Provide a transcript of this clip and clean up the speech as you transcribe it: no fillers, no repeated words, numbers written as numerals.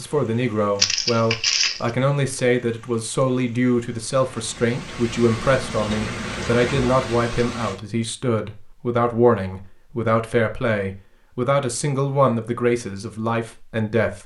For the Negro, well, I can only say that it was solely due to the self-restraint which you impressed on me that I did not wipe him out as he stood, without warning, without fair play, without a single one of the graces of life and death.